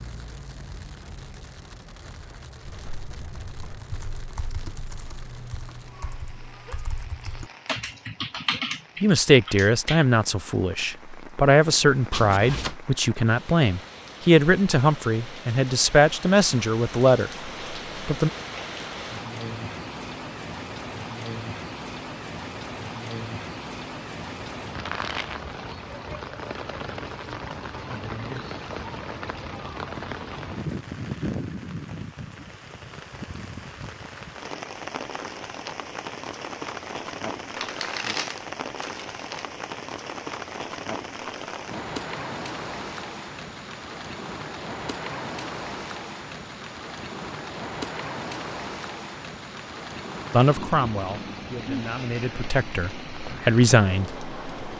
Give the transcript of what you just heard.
You mistake, dearest, I am not so foolish. But I have a certain pride, which you cannot blame. He had written to Humphrey, and had dispatched a messenger with the letter. The son of Cromwell, who had been nominated Protector, had resigned,